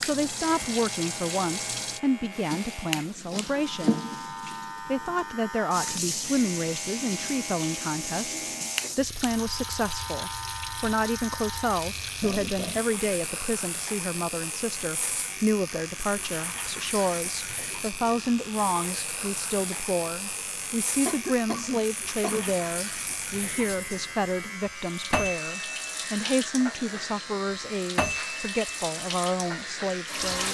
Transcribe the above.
So they stopped working for once and began to plan the celebration. They thought that there ought to be swimming races and tree-felling contests. This plan was successful, for not even Clotel, who had been every day at the prison to see her mother and sister, knew of their departure. Shores, the 1,000 wrongs we still deplore. We see the grim slave trader there, we hear his fettered victim's prayer, and hasten to the sufferer's aid, forgetful of our own slave trade.